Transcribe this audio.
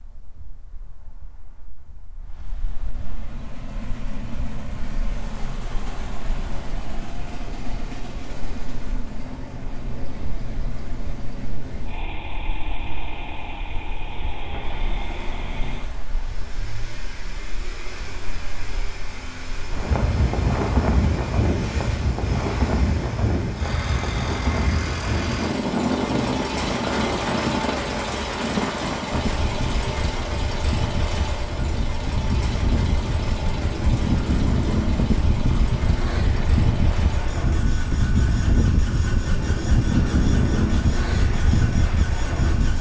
(no speech)